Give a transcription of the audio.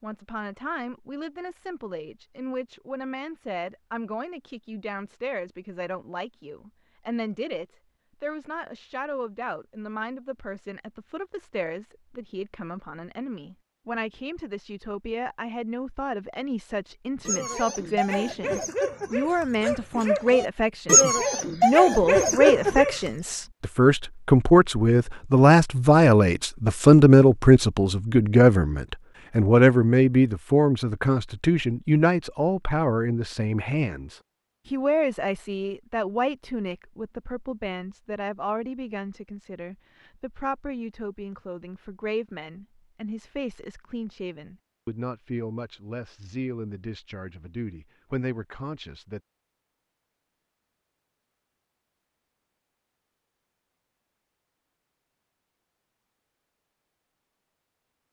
Once upon a time, we lived in a simple age, in which when a man said, "I'm going to kick you downstairs because I don't like you," and then did it, there was not a shadow of doubt in the mind of the person at the foot of the stairs that he had come upon an enemy. When I came to this utopia, I had no thought of any such intimate self-examination. You are a man to form great affections. Noble, great affections. The first comports with, the last violates the fundamental principles of good government, and whatever may be the forms of the Constitution, unites all power in the same hands. He wears, I see, that white tunic with the purple bands that I have already begun to consider the proper utopian clothing for grave men, and his face is clean-shaven. Would not feel much less zeal in the discharge of a duty, when they were conscious that